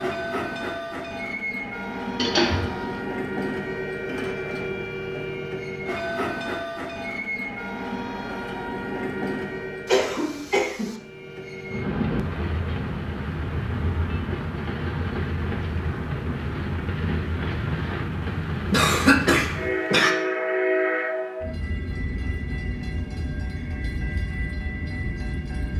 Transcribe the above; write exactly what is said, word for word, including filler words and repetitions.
(no speech)